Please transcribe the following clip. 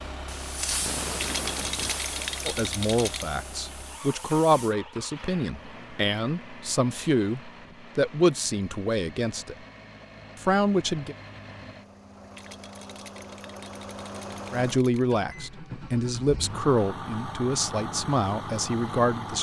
as moral facts which corroborate this opinion, and some few that would seem to weigh against it. Frown which had gradually relaxed, and his lips curled into a slight smile as he regarded the